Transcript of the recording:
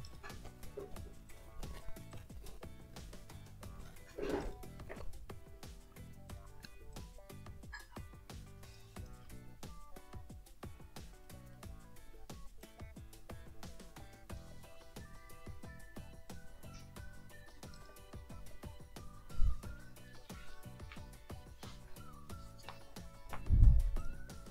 (no speech)